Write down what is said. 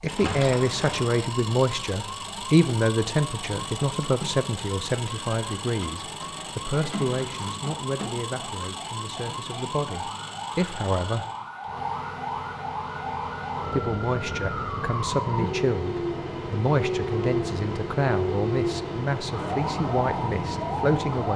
If the air is saturated with moisture, even though the temperature is not above 70 or 75 degrees, the perspiration does not readily evaporate from the surface of the body. If, however, moisture becomes suddenly chilled, the moisture condenses into cloud or mist, a mass of fleecy white mist floating away